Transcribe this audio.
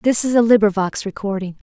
This is a LibriVox recording.